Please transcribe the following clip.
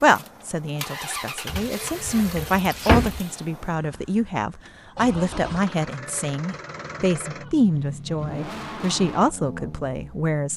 Well, said the angel disgustedly, it seems to me that if I had all the things to be proud of that you have, I'd lift up my head and sing. Faith beamed with joy, for she also could play Where's